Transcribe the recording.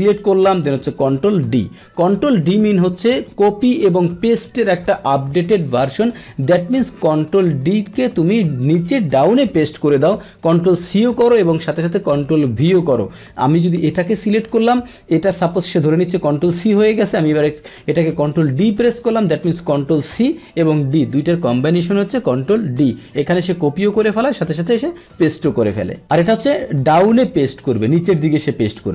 Select করলাম, দেন হচ্ছে control D. Control D মিন হচ্ছে কপি এবং পেস্টের একটা updated version. That means control decay তুমি নিচে ডাউনে পেস্ট করে দাও, কন্ট্রোল সিও করো এবং সাথে সাথে কন্ট্রোল ভিও করো। আমি যদি এটাকে সিলেক্ট করলাম, এটা সাপোজ সে ধরে নিচ্ছে কন্ট্রোল সি হয়ে গেছে, আমি এবার এটাকে কন্ট্রোল ডি প্রেস করলাম, দ্যাট মিনস কন্ট্রোল সি এবং ডি দুইটার কম্বিনেশন হচ্ছে কন্ট্রোল ডি। এখানে সে কপিও করে ফেলায়, সাথে সাথে সে পেস্টও করে ফেলে। আর এটা হচ্ছে ডাউনে পেস্ট করবে, নিচের দিকে সে পেস্ট করবে।